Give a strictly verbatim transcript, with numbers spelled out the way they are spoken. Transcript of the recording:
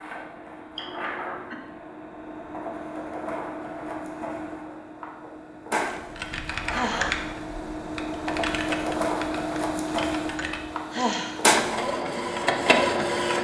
(no speech)